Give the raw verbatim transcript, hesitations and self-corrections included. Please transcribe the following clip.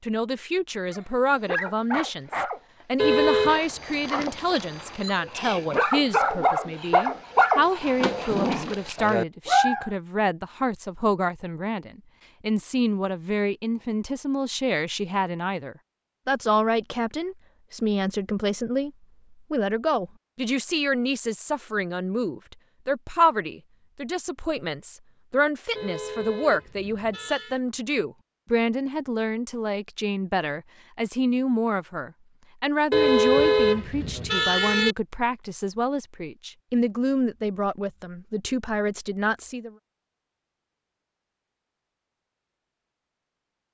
To know the future is a prerogative of omniscience, and even the highest created intelligence cannot tell what His purpose may be." How Harriet Phillips would have started if she could have read the hearts of Hogarth and Brandon, and seen what a very infinitesimal share she had in either. "That's all right, Captain," Smee answered complacently. "We let her go." "Did you see your niece's suffering unmoved? Their poverty, their disappointments, their unfitness for the work that you had set them to do?" Brandon had learned to like Jane better as he knew more of her, and rather enjoyed being preached to by one who could practice as well as preach. In the gloom that they brought with them, the two pirates did not see the